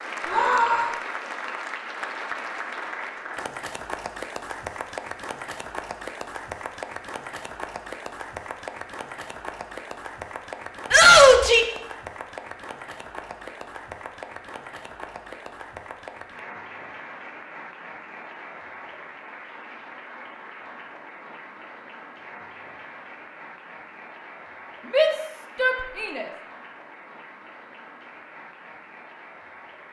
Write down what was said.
Mr. Penis.